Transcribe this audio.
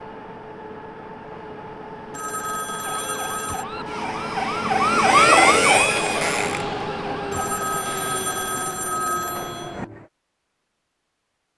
(no speech)